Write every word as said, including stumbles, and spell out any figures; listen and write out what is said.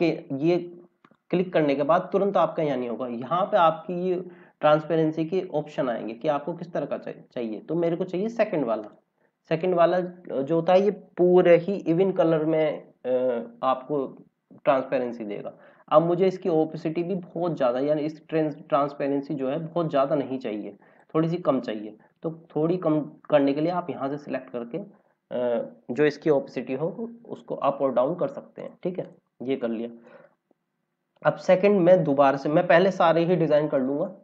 के ये क्लिक करने के बाद तुरंत आपका यहाँ नहीं होगा, यहाँ पे आपकी ये ट्रांसपेरेंसी के ऑप्शन आएंगे कि आपको किस तरह का चाहिए। तो मेरे को चाहिए सेकंड वाला। सेकंड वाला जो होता है ये पूरे ही इवन कलर में आपको ट्रांसपेरेंसी देगा। अब मुझे इसकी ओपेसिटी भी बहुत ज़्यादा, यानी इस ट्रांसपेरेंसी जो है बहुत ज़्यादा नहीं चाहिए, थोड़ी सी कम चाहिए। तो थोड़ी कम करने के लिए आप यहाँ से सिलेक्ट करके जो इसकी ओपेसिटी हो उसको अप और डाउन कर सकते हैं। ठीक है, ये कर लिया। अब सेकंड में दोबारा से मैं पहले सारे ही डिज़ाइन कर लूँगा,